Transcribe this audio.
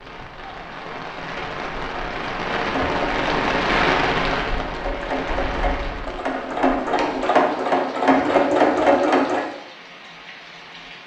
(no speech)